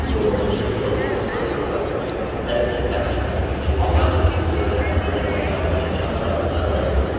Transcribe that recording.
(no speech)